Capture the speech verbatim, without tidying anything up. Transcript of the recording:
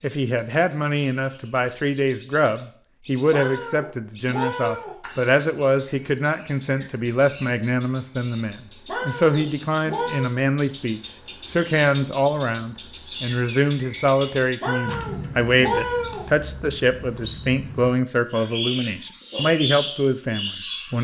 If he had had money enough to buy three days' grub, he would have accepted the generous offer. But as it was, he could not consent to be less magnanimous than the men. And so he declined in a manly speech, shook hands all around, and resumed his solitary communion. I waved it, touched the ship with its faint glowing circle of illumination. Mighty help to his family.